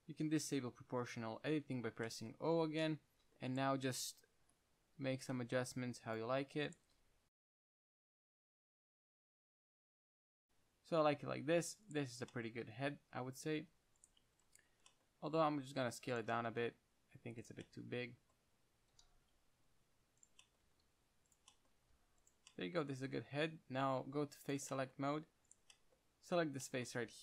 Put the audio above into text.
You can disable proportional editing by pressing O again, and now just make some adjustments how you like it. So I like it like this. This is a pretty good head, I would say. Although I'm just gonna scale it down a bit. I think it's a bit too big. There you go, this is a good head. Now go to face select mode. Select this face right